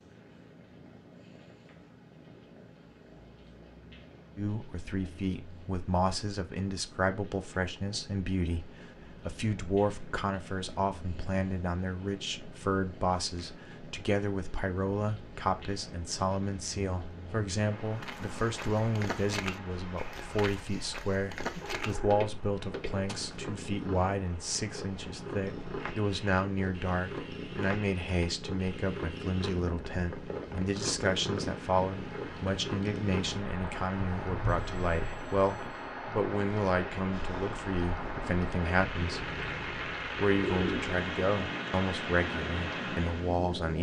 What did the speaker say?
2 or 3 feet, with mosses of indescribable freshness and beauty. A few dwarf conifers often planted on their rich furred bosses, together with pyrola, coppice, and Solomon's seal. For example, the first dwelling we visited was about 40 feet square, with walls built of planks 2 feet wide and 6 inches thick. It was now near dark, and I made haste to make up my flimsy little tent. In the discussions that followed, much indignation and economy were brought to light. Well, but when will I come to look for you if anything happens? Where are you going to try to go? Almost regularly, and the walls on